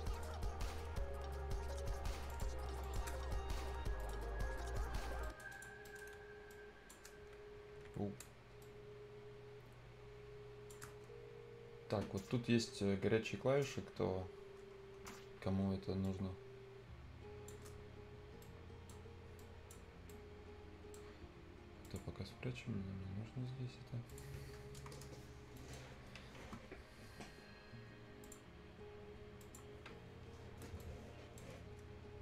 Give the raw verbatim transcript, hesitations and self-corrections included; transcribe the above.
Так, вот тут есть горячие клавиши, кто, кому это нужно. Это пока спрячем, не нужно здесь это.